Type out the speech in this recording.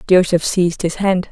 Joseph seized his hand.